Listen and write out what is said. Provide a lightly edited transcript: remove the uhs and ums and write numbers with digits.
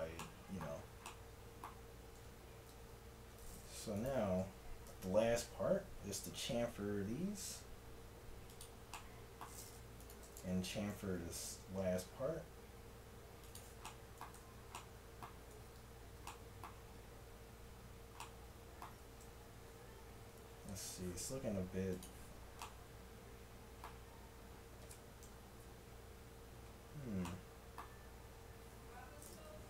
you know. So now the last part is to chamfer these and chamfer this last part. Let's see, it's looking a bit